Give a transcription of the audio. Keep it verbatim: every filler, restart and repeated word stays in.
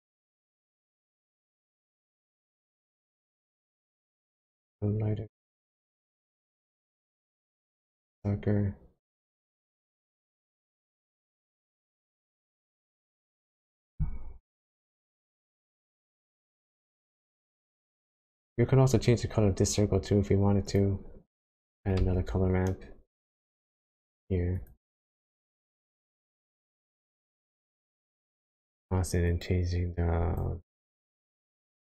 Lighting. Soccer. You can also change the color of this circle too if you wanted to. Add another color ramp here. Constant and changing the